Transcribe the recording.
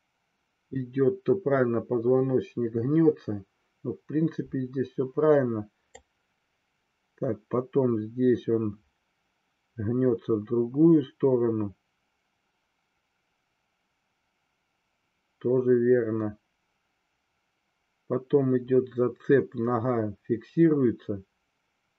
идет, то правильно позвоночник гнется. Но в принципе здесь все правильно. Так, потом здесь он гнется в другую сторону. Тоже верно. Потом идет зацеп, нога фиксируется.